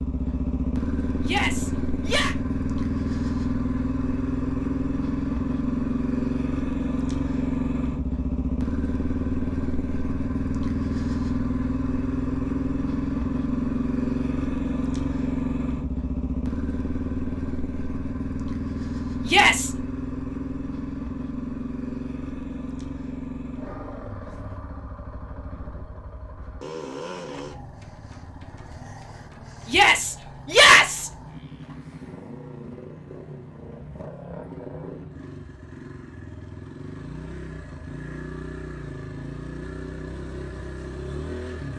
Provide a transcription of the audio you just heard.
Yes! Yeah! Yes! Yes! Yes!